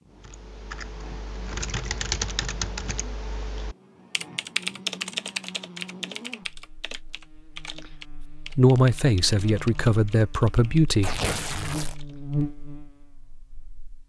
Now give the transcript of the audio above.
Nor my face have yet recovered their proper beauty.